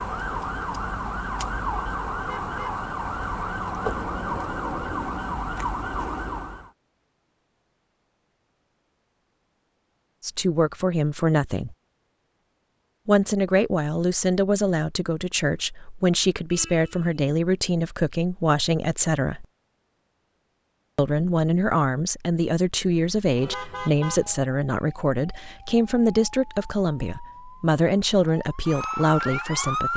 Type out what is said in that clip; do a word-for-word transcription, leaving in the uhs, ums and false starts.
To work for him for nothing. Once in a great while, Lucinda was allowed to go to church when she could be spared from her daily routine of cooking, washing, et cetera. Children, one in her arms and the other two years of age, names et cetera not recorded, came from the District of Columbia. Mother and children appealed loudly for sympathy.